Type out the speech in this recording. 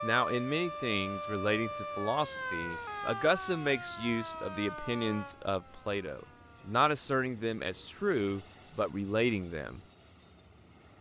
Now, in many things relating to philosophy, Augustine makes use of the opinions of Plato, not asserting them as true, but relating them.